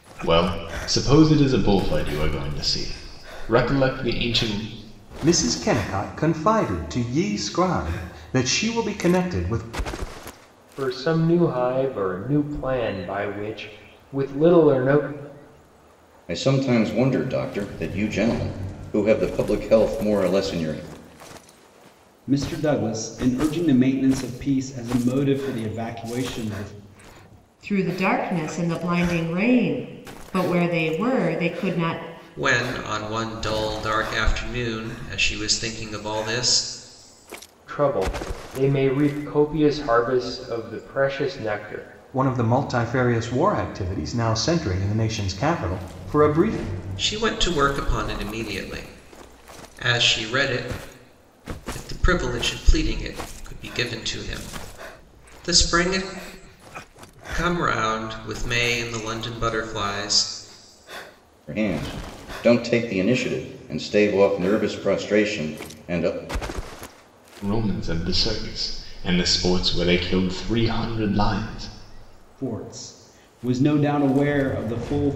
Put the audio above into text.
Well, suppose it is a bullfight you are going to see. Recollect the ancient... Mrs. Kennicott confided to ye scribe that she will be connected with... For some new hive or new plan by which, with little or no... I sometimes wonder, Doctor, that you gentlemen, who have the public health more or less in your... Mr. Douglas, in urging the maintenance of peace as a motive for the evacuation of... Through the darkness and the blinding rain, but where they were, they could not... When, on one dull, dark afternoon, as she was thinking of all this... Trouble, they may reap copious harvests of the precious nectar. One of the multifarious war activities now centering in the nation's capital, for a briefing. She went to work upon it immediately. As she read it, if the privilege of pleading it could be given to him. The spring had come round, with May and the London butterflies. Your hands. Don't take the initiative, and stave off nervous prostration, and up. Romans of the circus, and the sports where they killed 300 lions. Forts was no doubt aware of the full